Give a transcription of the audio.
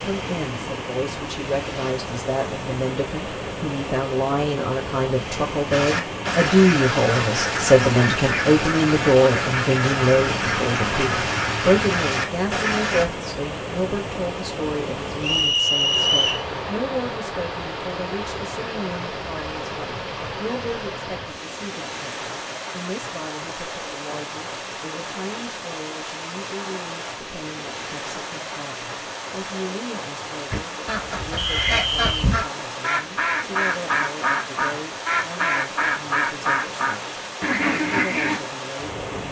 "Come in," said a voice which he recognized as that of the mendicant, whom he found lying on a kind of truckle bed. "Adieu, your holiness," said the mendicant, opening the door and bending low before the priest. Breaking in, gasping and breathlessly, Milburgh told the story of his meeting with Sam's head. No word was spoken until they reached the sitting room of Barney's wife. Milburgh expected to see that person. In this bottle he took up the larger, was a Chinese oil which immediately relieved the pain that Texas had caused. "What do you mean?" asked Milburgh. "Milburgh kept Barney in Thomas' 2 other hours of the day, 1 night, and he was in the church.